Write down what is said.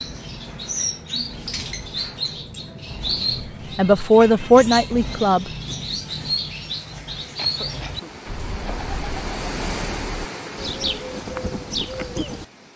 And before the fortnightly club,